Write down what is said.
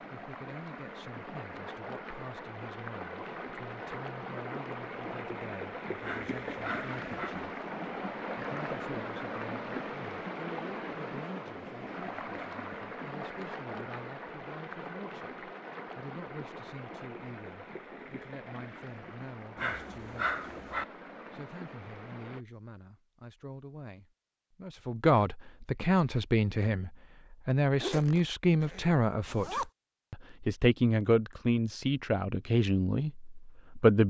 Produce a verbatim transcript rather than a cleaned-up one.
If we could only get some hint as to what passed in his mind between the time of arriving at Ypres today and his resumption of fly catching, I think a few of us would be able to explain. I would really be obliged if I could, Missus Martin, and especially would I like to oblige his lordship. I did not wish to seem too eager, or to let my informant know I guessed too much. So thanking him in the usual manner, I strolled away. Merciful God! The Count has been to him, and there is some new scheme of terror afoot. He's taking a good clean sea trout occasionally, but the